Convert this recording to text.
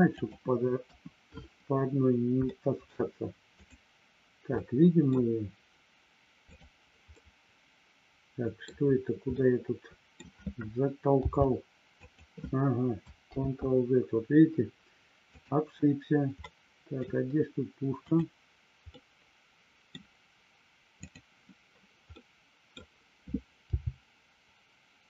Дальше по одной не таскаться. Так, видим мы. Так, что это? Куда я тут затолкал? Ага, Ctrl-Z. Вот видите? Отсыпься. Так, а где ж тут пусто?